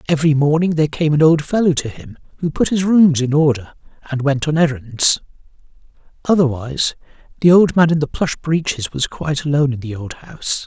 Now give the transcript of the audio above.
Every morning there came an old fellow to him, who put his rooms in order, and went on errands. Otherwise, the old man in the plush breeches was quite alone in the old house.